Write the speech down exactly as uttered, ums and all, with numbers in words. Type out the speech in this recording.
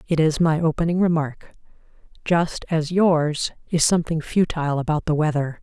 It is my opening remark. Just as yours is something futile about the weather.